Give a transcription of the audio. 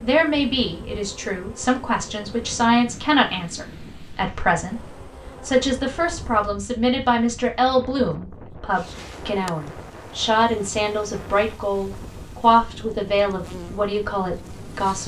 There may be, it is true, some questions which science cannot answer at present, such as the first problem submitted by Mr. L. Bloom, Pub. Gnauen, shod in sandals of bright gold, coiffed with a veil of, gossamer.